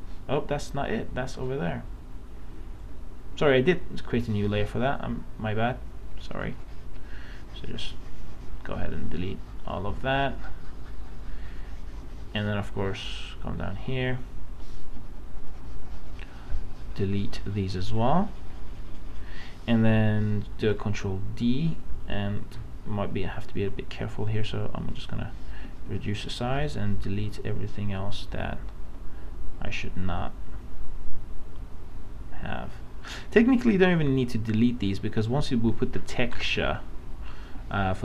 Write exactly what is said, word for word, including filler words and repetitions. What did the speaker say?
Oh, that's not it. That's over there. Sorry, I did create a new layer for that. Um, my bad. Sorry. So just go ahead and delete all of that. And then of course come down here, delete these as well, and then do a control D, and might be have to be a bit careful here, so I'm just gonna reduce the size and delete everything else that I should not have. Technically you don't even need to delete these, because once you will put the texture uh, for